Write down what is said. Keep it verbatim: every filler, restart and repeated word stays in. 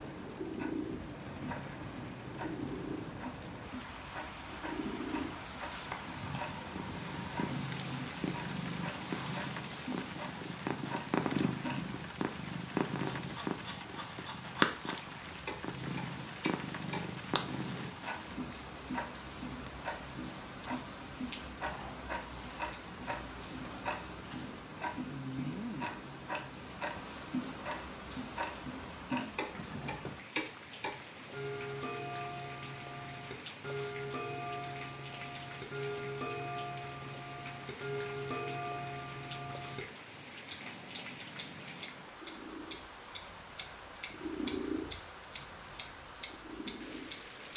(no speech)